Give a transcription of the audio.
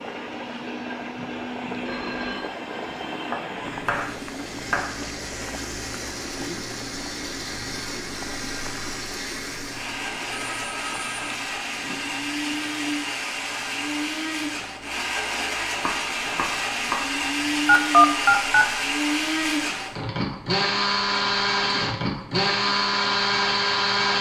(no speech)